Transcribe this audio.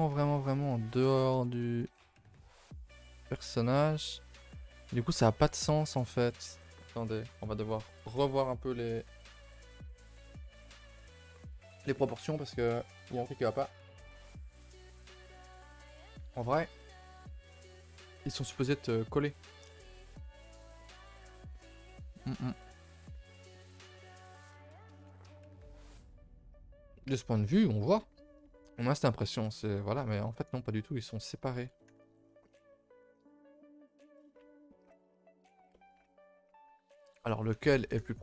vraiment en dehors du personnage. Du coup ça a pas de sens en fait. Attendez, on va devoir revoir un peu les proportions parce que il y a un truc qui va pas. En vrai, ils sont supposés être collés. De ce point de vue, on voit. On a cette impression, c'est voilà, mais en fait non, pas du tout, ils sont séparés. Alors lequel est plus